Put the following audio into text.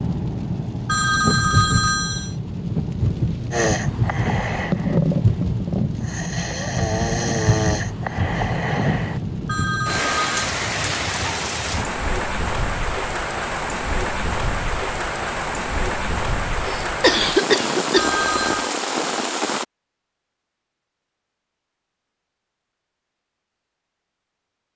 (no speech)